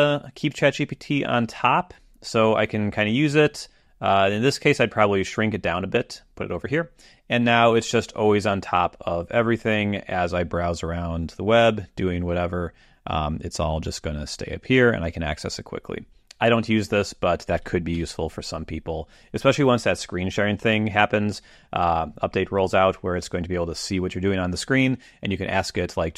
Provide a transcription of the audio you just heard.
keep ChatGPT on top so I can kind of use it. In this case, I'd probably shrink it down a bit, put it over here. And now it's just always on top of everything as I browse around the web, doing whatever. It's all just going to stay up here and I can access it quickly. I don't use this, but that could be useful for some people, especially once that screen sharing thing happens. Update rolls out where it's going to be able to see what you're doing on the screen, and you can ask it like